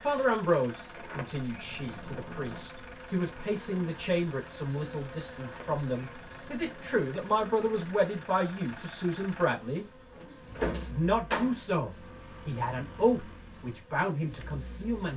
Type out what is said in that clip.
Father Ambrose, continued she to the priest, who was pacing the chamber at some little distance from them, is it true that my brother was wedded by you to Susan Bradley? Not true, sir. He had an oath which bound him to concealment.